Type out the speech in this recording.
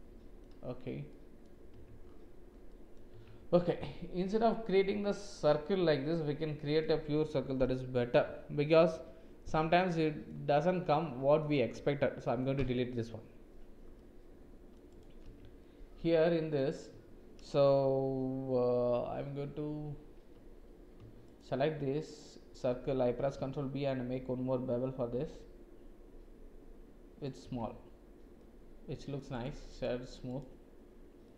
Okay, instead of creating the circle like this, we can create a pure circle. That is better, because sometimes it doesn't come what we expected. So I'm going to delete this one here in this. So I'm going to select this circle. I press Ctrl B and make one more bevel for this. It's small, it looks nice, shared, smooth.